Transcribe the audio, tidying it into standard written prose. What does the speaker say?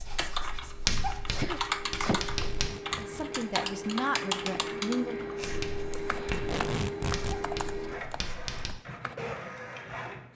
And something that was not regret mingled.